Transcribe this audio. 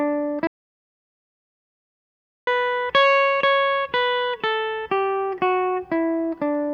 (no speech)